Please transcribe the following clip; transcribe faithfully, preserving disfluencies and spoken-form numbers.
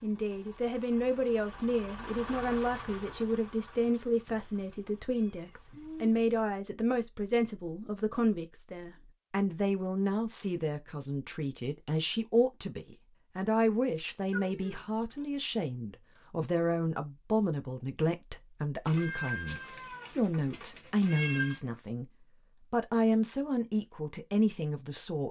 Indeed, if there had been nobody else near, it is not unlikely that she would have disdainfully fascinated the 'tween decks, and made eyes at the most presentable of the convicts there. And they will now see their cousin treated as she ought to be, and I wish they may be heartily ashamed of their own abominable neglect and unkindness. Your note I know means nothing, but I am so unequal to anything of the sort